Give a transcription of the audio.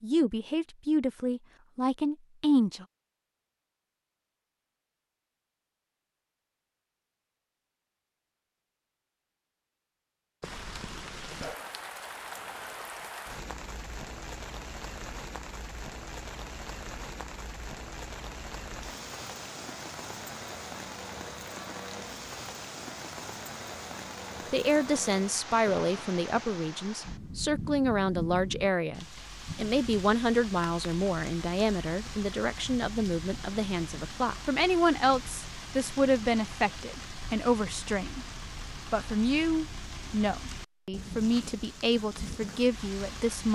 You behaved beautifully, like an angel. The air descends spirally from the upper regions, circling around a large area. It may be 100 miles or more in diameter in the direction of the movement of the hands of a clock. From anyone else, this would have been affected and overstrained. But from you, no. For me to be able to forgive you at this moment,